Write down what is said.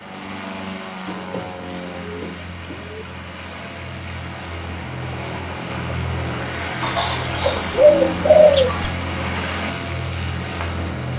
(no speech)